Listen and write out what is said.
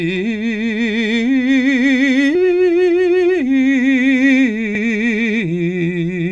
(no speech)